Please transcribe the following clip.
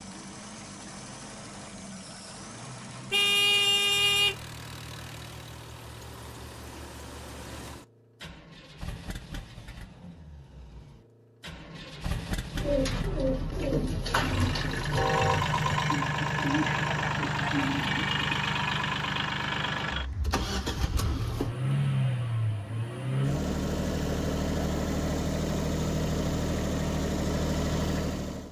(no speech)